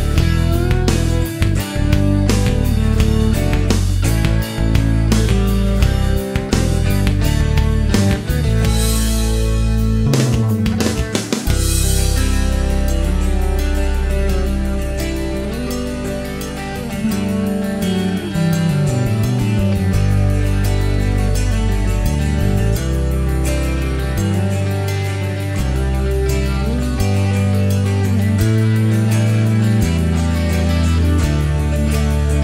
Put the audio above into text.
(no speech)